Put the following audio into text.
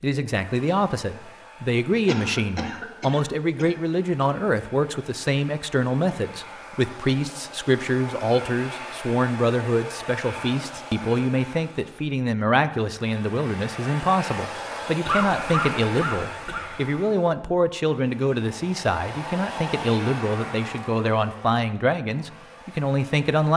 It is exactly the opposite. They agree in machinery. Almost every great religion on earth works with the same external methods, with priests, scriptures, altars, sworn brotherhoods, special feasts. People, you may think that feeding them miraculously in the wilderness is impossible, but you cannot think it illiberal. If you really want poor children to go to the seaside, you cannot think it illiberal that they should go there on flying dragons. You can only think it unlikely.